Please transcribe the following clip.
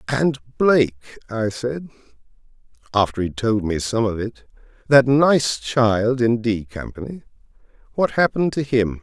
"And Blake," I said, after he'd told me some of it, "that nice child in D Company, what happened to him?"